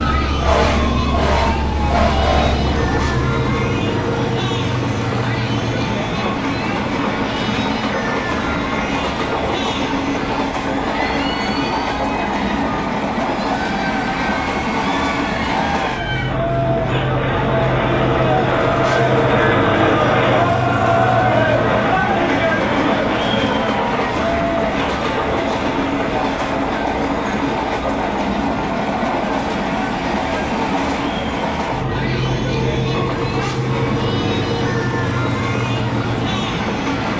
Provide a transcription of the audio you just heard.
(no speech)